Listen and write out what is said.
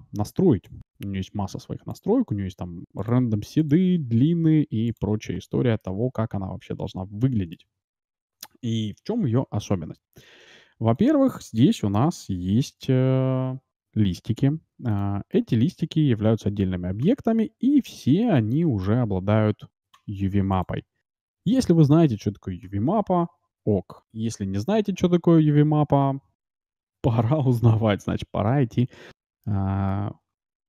настроить. У нее есть масса своих настроек, у нее есть там рандом седы, длины и прочая история того, как она вообще должна выглядеть. И в чем ее особенность? Во-первых, здесь у нас есть листики. Эти листики являются отдельными объектами, и все они уже обладают UV-мапой. Если вы знаете, что такое UV-мапа, ок. Если не знаете, что такое UV-мапа, пора узнавать. Значит, пора идти